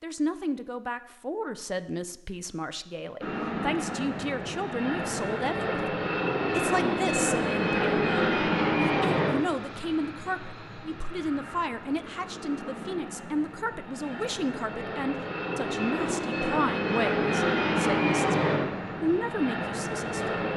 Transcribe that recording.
"There's nothing to go back for," said Miss Peasemarsh gaily. "Thanks to you dear children, we've sold everything." "It's like this," said Aunt Petunia. "You know, that came in the carpet. We put it in the fire, and it hatched into the phoenix, and the carpet was a wishing carpet, and such nasty prying ways," said Mrs. Bear. "Will never make you successful.